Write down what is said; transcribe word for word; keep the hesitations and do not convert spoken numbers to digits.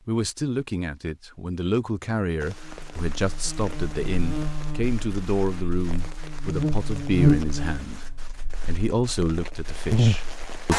We were still looking at it when the local carrier, who had just stopped at the inn, came to the door of the room with a pot of beer in his hand. And he also looked at the fish.